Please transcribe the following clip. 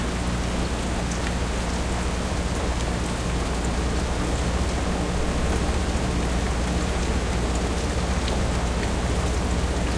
(no speech)